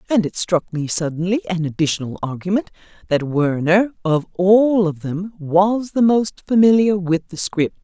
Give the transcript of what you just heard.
And it struck me suddenly, an additional argument, that Werner, of all of them, was the most familiar with the script.